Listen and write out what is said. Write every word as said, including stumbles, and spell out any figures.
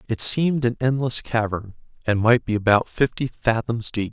It seemed an endless cavern, and might be about fifty fathoms deep.